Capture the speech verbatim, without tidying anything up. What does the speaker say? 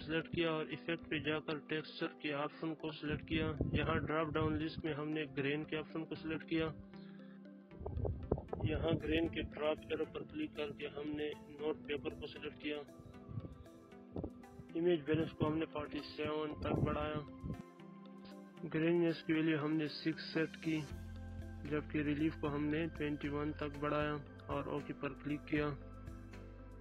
Select किया और effect पे जाकर टेक्सचर के ऑप्शन को सिलेक्ट किया। यहाँ ड्रॉप डाउन लिस्ट में हमने ग्रेन के ऑप्शन को सिलेक्ट किया। यहाँ ग्रेन के ड्रॉप एरो पर क्लिक करके हमने नोट पेपर को सिलेक्ट किया। इमेज बैलेंस को हमने सैंतालीस तक बढ़ाया। ग्रेनियस की वैल्यू हमने सिक्स सेट की, जबकि रिलीफ को हमने इक्कीस तक बढ़ाया और ओके पर क्लिक किया।